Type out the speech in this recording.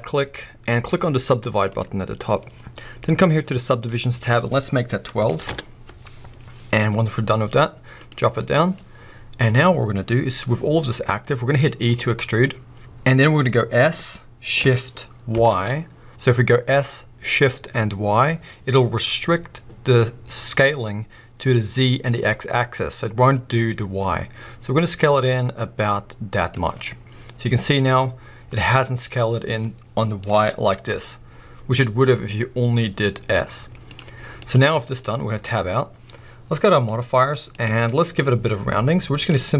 click on the subdivide button at the top. Then come here to the subdivisions tab and let's make that 12. And once we're done with that, drop it down. And now what we're gonna do is with all of this active, we're gonna hit E to extrude. And then we're gonna go S, Shift, Y. So if we go S, Shift, and Y, it'll restrict the scaling to the Z and the X axis. So it won't do the Y. So we're gonna scale it in about that much. So you can see now, it hasn't scaled it in on the Y like this, which it would have if you only did S. So now with this done, we're gonna tab out. Let's go to our modifiers and let's give it a bit of rounding. So we're just gonna